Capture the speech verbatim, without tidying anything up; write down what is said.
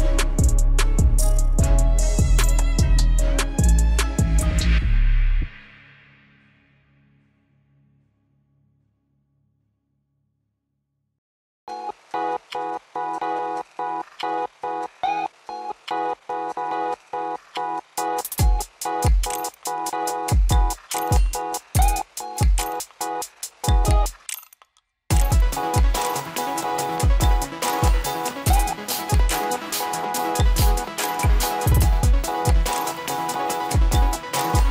(no speech)